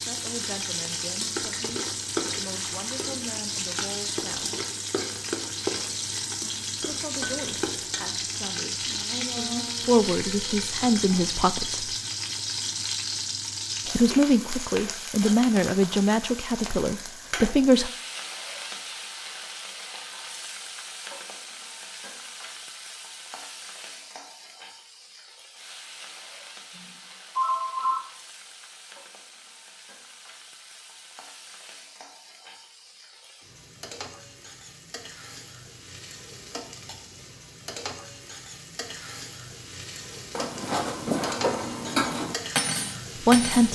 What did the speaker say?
That old gentleman, Jim, said he, was the most wonderful man in the whole town. What shall we do? Asked Sandy. Forward with his hands in his pockets. It was moving quickly, in the manner of a geometric caterpillar. The fingers one can't